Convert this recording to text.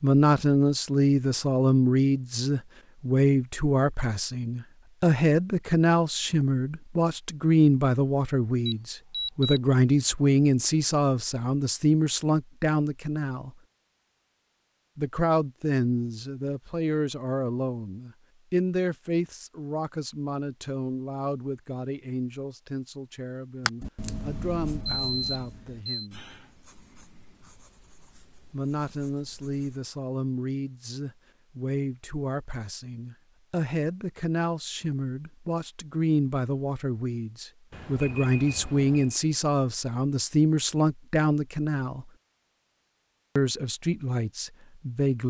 Monotonously the solemn reeds waved to our passing. Ahead the canal shimmered, blotched green by the water weeds. With a grinding swing and seesaw of sound, the steamer slunk down the canal. The crowd thins, the players are alone. In their faith's raucous monotone, loud with gaudy angels, tinsel cherubim, a drum pounds out the hymn. Monotonously the solemn reeds waved to our passing. Ahead the canal shimmered, blotched green by the water weeds. With a grinding swing and seesaw of sound, the steamer slunk down the canal. Of streetlights vaguely